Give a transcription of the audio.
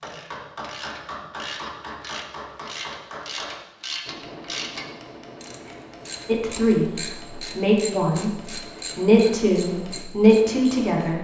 Knit 3, make 1, knit 2 together,